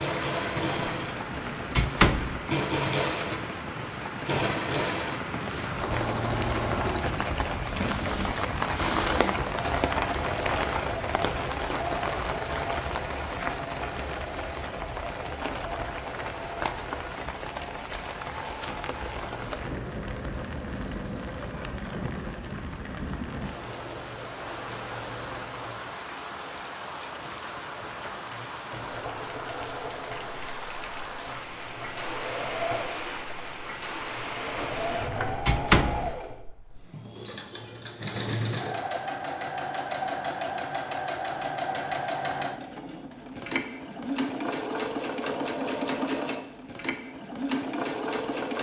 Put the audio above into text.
(no speech)